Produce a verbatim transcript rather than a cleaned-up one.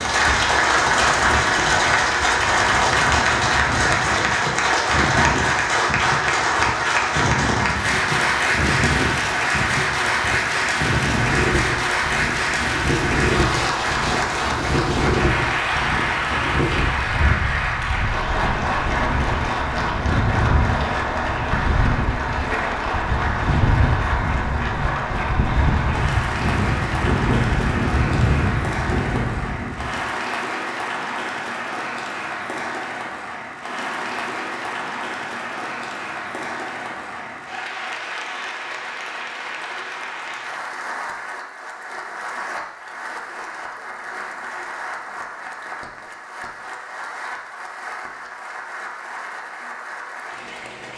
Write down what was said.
(no speech)